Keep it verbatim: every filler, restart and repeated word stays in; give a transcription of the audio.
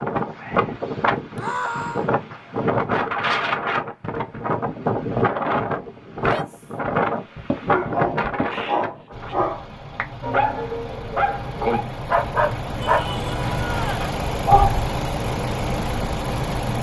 (no speech)